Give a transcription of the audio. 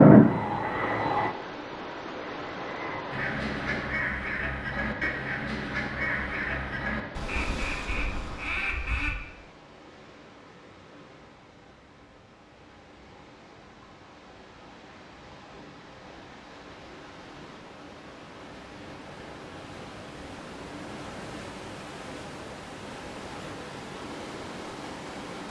(no speech)